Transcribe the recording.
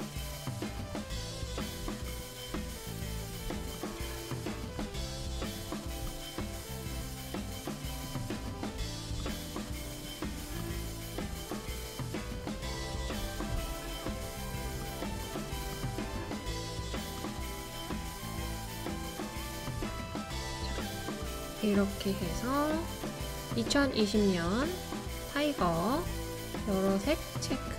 이렇게 해서 2020년 타이거 여러 색 체크